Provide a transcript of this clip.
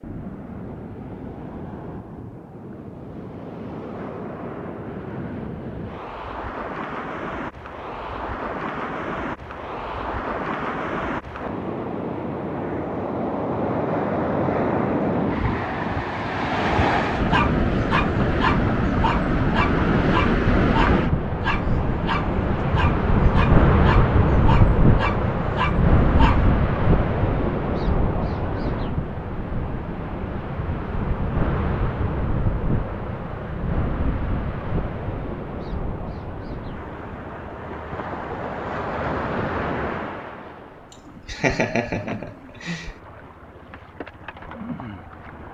(no speech)